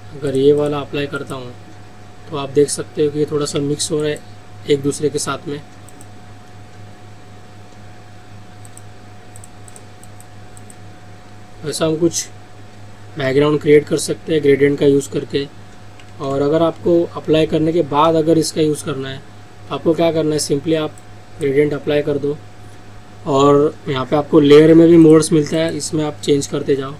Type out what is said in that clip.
अगर ये वाला अप्लाई करता हूँ तो आप देख सकते हो कि ये थोड़ा सा मिक्स हो रहा है एक दूसरे के साथ में। वैसा हम कुछ बैकग्राउंड क्रिएट कर सकते हैं ग्रेडियंट का यूज़ करके। और अगर आपको अप्लाई करने के बाद अगर इसका यूज़ करना है तो आपको क्या करना है, सिंपली आप ग्रेडियंट अप्लाई कर दो और यहाँ पे आपको लेयर में भी मोड्स मिलता है, इसमें आप चेंज करते जाओ।